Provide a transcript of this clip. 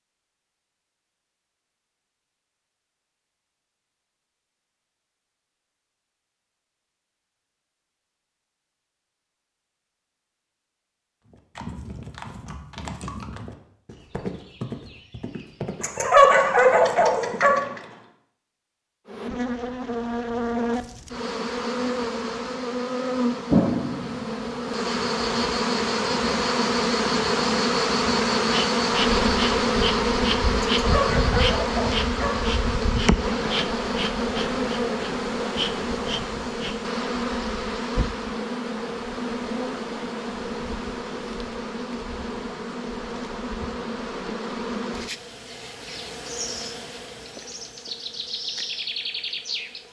(no speech)